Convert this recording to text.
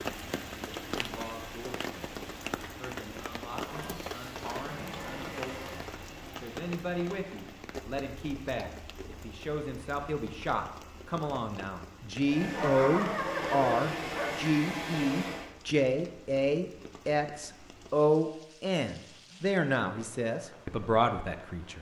If there's anybody with you, let him keep back. If he shows himself, he'll be shot. Come along now. Gorgejaxon. There now, he says. Keep abroad with that creature.